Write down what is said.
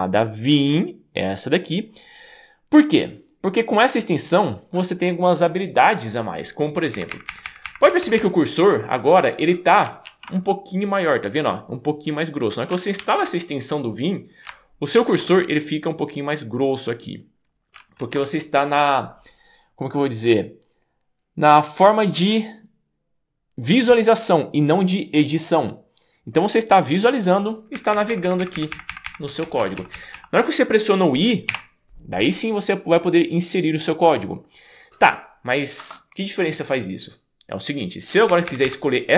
da Vim é essa daqui. Por quê? Porque com essa extensão você tem algumas habilidades a mais, como por exemplo, pode perceber que o cursor agora ele está um pouquinho maior, tá vendo? Ó, um pouquinho mais grosso. Na hora que você instala essa extensão do Vim, o seu cursor ele fica um pouquinho mais grosso aqui, porque você está na, como que eu vou dizer, na forma de visualização e não de edição. Então você está visualizando, está navegando aqui no seu código. Na hora que você pressiona o I, daí sim você vai poder inserir o seu código. Tá, mas que diferença faz isso? É o seguinte, se eu agora quiser escolher